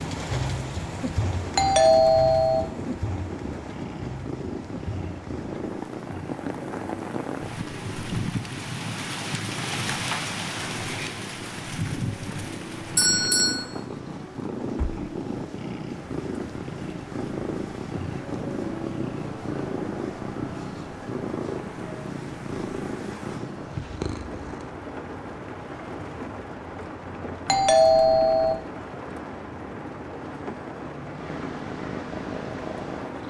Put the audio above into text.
(no speech)